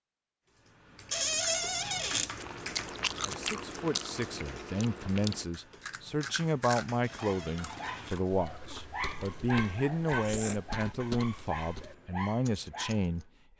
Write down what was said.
A 6'6" then commences searching about my clothing for the watch, but being hidden away in a pantaloon fob and minus a chain,